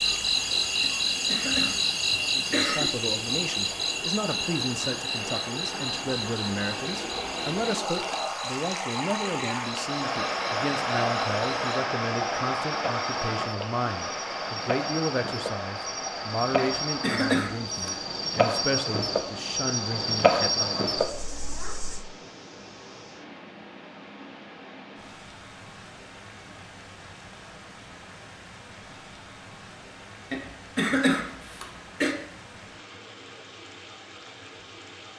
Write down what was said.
This capital of the nation is not a pleasing sight to Kentuckians and to red-blooded Americans, and let us hope the like will never again be seen here. Against melancholy, he recommended constant occupation of mind, a great deal of exercise, moderation in eating and drinking, and especially to shun drinking at night.